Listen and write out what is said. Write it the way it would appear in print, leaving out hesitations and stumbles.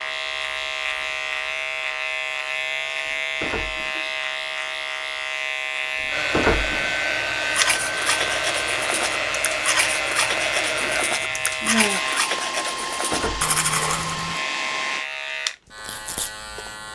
(no speech)